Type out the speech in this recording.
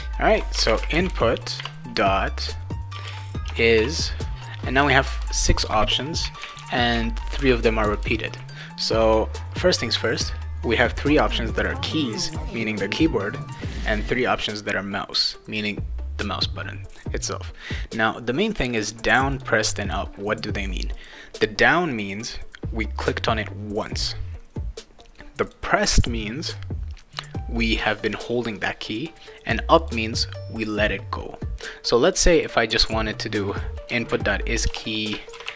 All right, so input dot is, and now we have 6 options and 3 of them are repeated. So first things first, we have 3 options that are keys, meaning the keyboard, and 3 options that are mouse, meaning the mouse button itself. Now the main thing is down, pressed, and up. What do they mean? The down means we clicked on it once. The pressed means we have been holding that key, and up means we let it go. So let's say if I just wanted to do input.isKey